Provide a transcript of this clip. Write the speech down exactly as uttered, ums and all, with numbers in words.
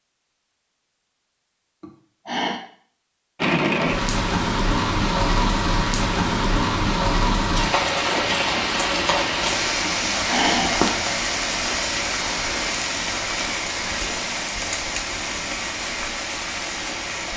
(no speech)